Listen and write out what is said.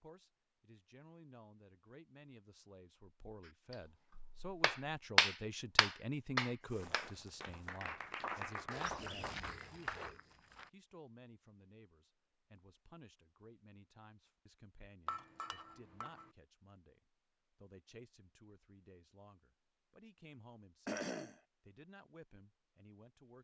course, it is generally known that a great many of the slaves were poorly fed, so it was natural that they should take anything they could to sustain life. As his master had only a few hands, he stole many from the neighbors, and was punished a great many times for his companions, but did not catch Monday, though they chased him 2 or 3 days longer. But he came home himself. They did not whip him, and he went to work